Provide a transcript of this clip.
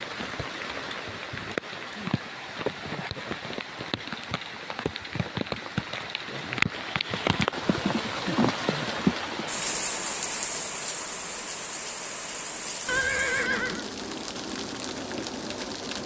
(no speech)